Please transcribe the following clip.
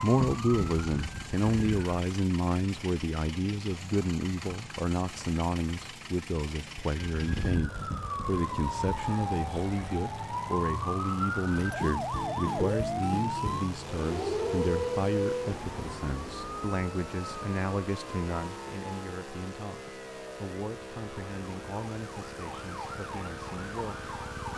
Moral dualism can only arise in minds where the ideas of good and evil are not synonymous with those of pleasure and pain, where the conception of a wholly good or a wholly evil nature requires the use of these terms in their higher ethical sense. Languages analogous to none in any European tongue, a word comprehending all manifestations of the unseen world.